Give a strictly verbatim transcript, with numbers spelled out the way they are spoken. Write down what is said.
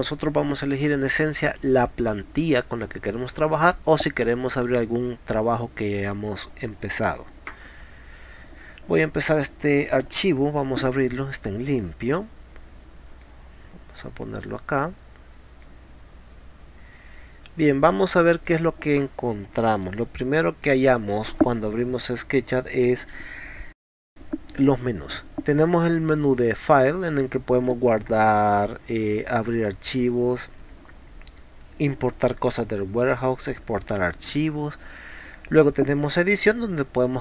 Nosotros vamos a elegir en esencia la plantilla con la que queremos trabajar o si queremos abrir algún trabajo que hayamos empezado. Voy a empezar este archivo, vamos a abrirlo, está en limpio. Vamos a ponerlo acá. Bien, vamos a ver qué es lo que encontramos. Lo primero que hallamos cuando abrimos SketchUp es los menús. Tenemos el menú de File en el que podemos guardar, eh, abrir archivos, importar cosas del warehouse, exportar archivos. Luego tenemos edición donde podemos